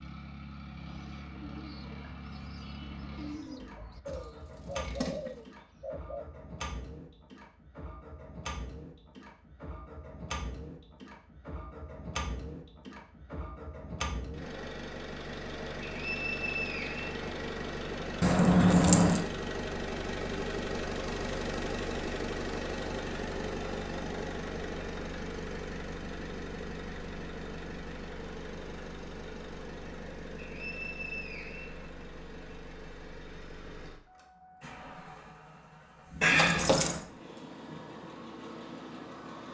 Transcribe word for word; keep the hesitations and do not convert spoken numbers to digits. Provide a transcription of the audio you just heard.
(no speech)